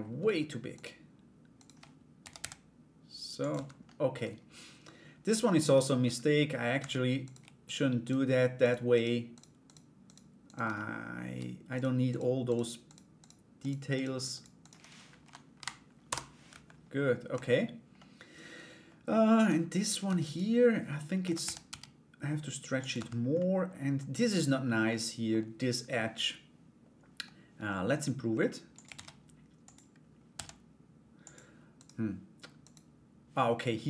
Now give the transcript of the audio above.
way too big. So, okay. This one is also a mistake. I actually shouldn't do that way. I don't need all those details. Good, okay. And this one here, I think I have to stretch it more, and this is not nice here, this edge. Let's improve it. Okay,